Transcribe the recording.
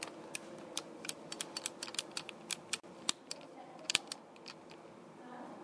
(no speech)